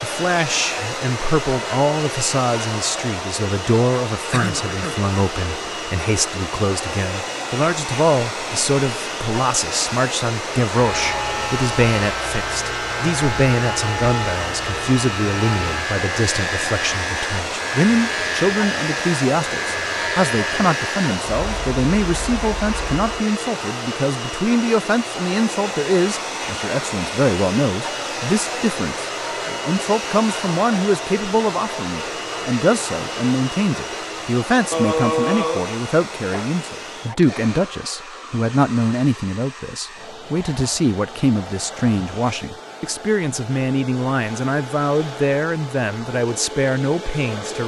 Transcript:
A flash empurpled all the facades in the street as though the door of a furnace had been flung open and hastily closed again. The largest of all, a sort of colossus, marched on Gavroche with his bayonet fixed. These were bayonets and gun barrels confusedly illuminated by the distant reflection of the torch. Women, children, and ecclesiastics. As they cannot defend themselves, though they may receive offense, cannot be insulted, because between the offense and the insult there is, as your Excellence very well knows, this difference. The insult comes from one who is capable of offering it, and does so, and maintains it. The offense may come from any quarter without carrying insult. The Duke and Duchess, who had not known anything about this, waited to see what came of this strange washing. Experience of man-eating lions, and I vowed there and then that I would spare no pains to